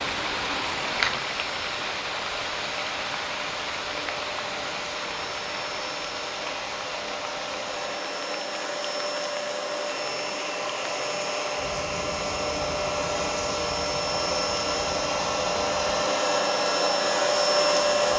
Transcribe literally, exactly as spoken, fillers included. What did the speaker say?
(no speech)